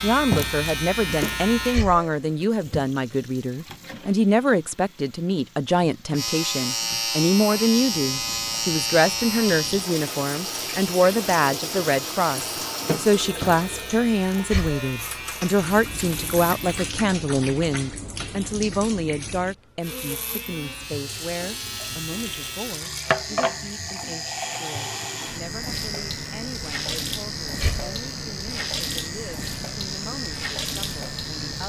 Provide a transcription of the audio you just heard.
The onlooker had never done anything wronger than you have done, my good reader, and he never expected to meet a giant temptation, any more than you do. He was dressed in her nurse's uniform and wore the badge of the Red Cross. So she clasped her hands and waited, and her heart seemed to go out like a candle in the wind, and to leave only a dark, empty, sickening space where, a moment before, she would eat and taste joy. Never had believed anyone who had told her that only 2 minutes had been lived between the moment of the stumble and the